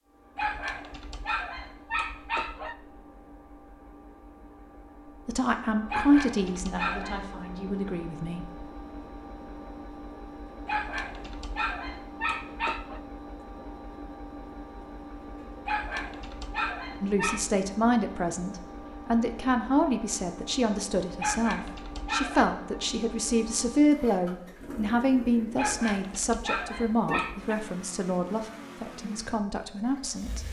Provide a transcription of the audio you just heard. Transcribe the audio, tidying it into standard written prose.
that I am quite at ease now that I find you will agree with me. Lucy's state of mind at present, and it can hardly be said that she understood it herself. She felt that she had received a severe blow in having been thus made the subject of remark with reference to Lord Luffington's conduct when absent.